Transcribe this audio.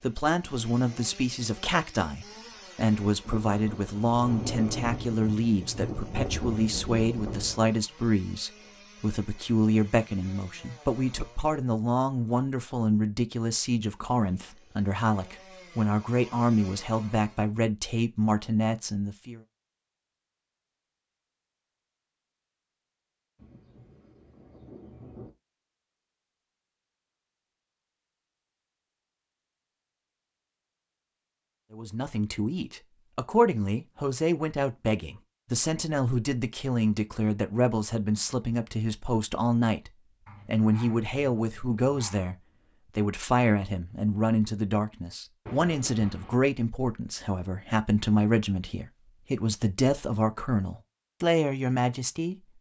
The plant was one of the species of cacti, and was provided with long, tentacular leaves that perpetually swayed with the slightest breeze, with a peculiar beckoning motion. But we took part in the long, wonderful, and ridiculous siege of Corinth under Halleck, when our great army was held back by red tape, martinets, and the fear. There was nothing to eat. Accordingly, Jose went out begging. The sentinel who did the killing declared that rebels had been slipping up to his post all night, and when he would hail with "Who goes there?" they would fire at him and run into the darkness. One incident of great importance, however, happened to my regiment here. It was the death of our colonel. "Slayer, your majesty,"